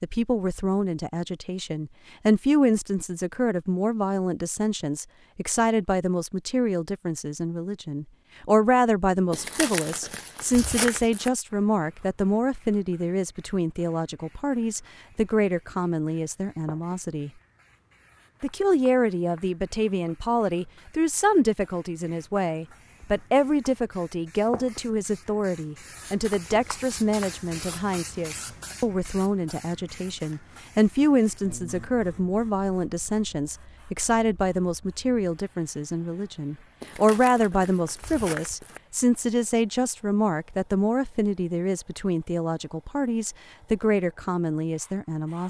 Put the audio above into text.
The people were thrown into agitation, and few instances occurred of more violent dissensions excited by the most material differences in religion, or rather by the most frivolous, since it is a just remark that the more affinity there is between theological parties, the greater commonly is their animosity. The peculiarity of the Batavian polity threw some difficulties in his way, but every difficulty gelded to his authority and to the dexterous management of Heinsius. People were thrown into agitation, and few instances occurred of more violent dissensions excited by the most material differences in religion, or rather by the most frivolous, since it is a just remark that the more affinity there is between theological parties, the greater commonly is their animosity.